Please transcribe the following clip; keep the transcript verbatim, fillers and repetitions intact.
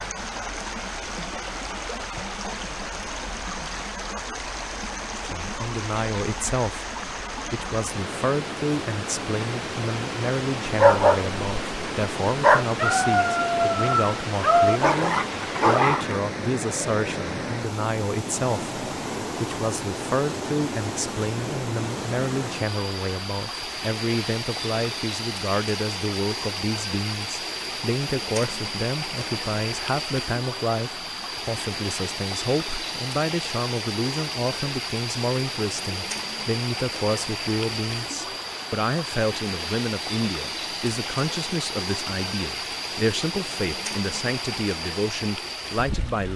On the Nile itself, it was referred to and explained in a merely general way above. Therefore, we can now proceed to bring out more clearly the nature of this assertion in the Nile itself, which was referred to and explained in a merely general way above. Every event of life is regarded as the work of these beings. The intercourse with them occupies half the time of life, constantly sustains hope, and by the charm of illusion often becomes more interesting than intercourse with real beings. What I have felt in the women of India is the consciousness of this ideal, their simple faith in the sanctity of devotion lighted by